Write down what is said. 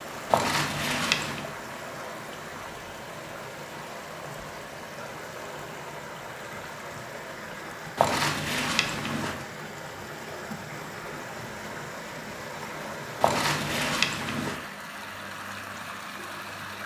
(no speech)